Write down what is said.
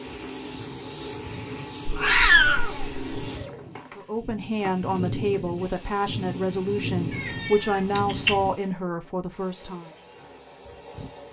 Her open hand on the table with a passionate resolution, which I now saw in her for the first time.